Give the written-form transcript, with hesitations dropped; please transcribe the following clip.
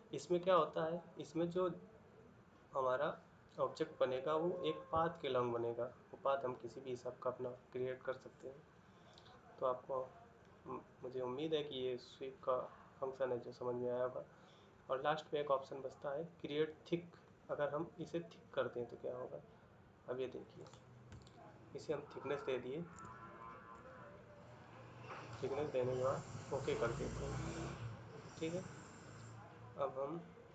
इसमें क्या होता है, इसमें जो हमारा ऑब्जेक्ट बनेगा वो एक पाथ के लॉन्ग बनेगा। वो पाथ हम किसी भी हिसाब का अपना क्रिएट कर सकते हैं। तो आपको मुझे उम्मीद है कि ये स्वीप का फंक्शन है जो समझ में आया होगा। और लास्ट में एक ऑप्शन बचता है क्रिएट थिक। अगर हम इसे थिक करते हैं तो क्या होगा, अब ये देखिए, इसे हम थिकनेस दे दिए। थिकनेस देने के बाद ओके कर देते हैं। ठीक है, अब हम